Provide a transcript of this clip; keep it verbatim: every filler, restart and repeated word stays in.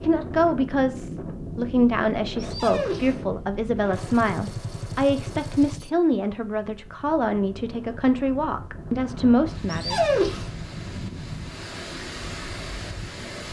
cannot go because, looking down as she spoke, fearful of Isabella's smile, I expect Miss Tilney and her brother to call on me to take a country walk. And as to most matters...